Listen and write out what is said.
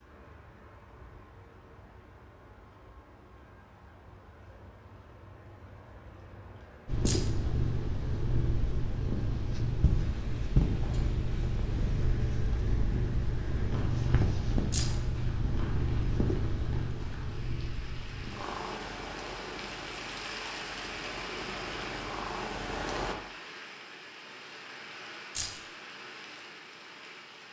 (no speech)